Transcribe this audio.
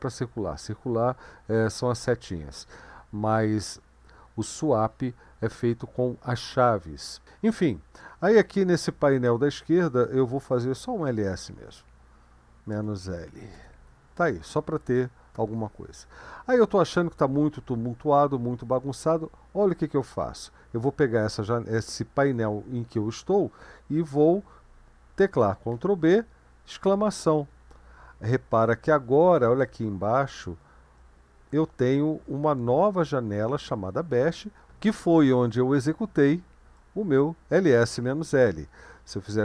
para circular. Circular são as setinhas, mas o swap é feito com as chaves. Enfim, aí aqui nesse painel da esquerda eu vou fazer só um ls mesmo. -L. Tá aí, só para ter alguma coisa. Aí eu estou achando que está muito tumultuado, muito bagunçado. Olha o que eu faço. Eu vou pegar esse painel em que eu estou e vou teclar Ctrl B, exclamação. Repara que agora, olha aqui embaixo, eu tenho uma nova janela chamada Bash, que foi onde eu executei o meu ls-l. Se eu fizer